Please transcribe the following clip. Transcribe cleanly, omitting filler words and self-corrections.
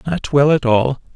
Not well at all.